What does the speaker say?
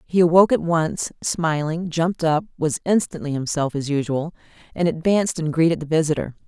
He awoke at once, smiling, jumped up, was instantly himself as usual, and advanced and greeted the visitor.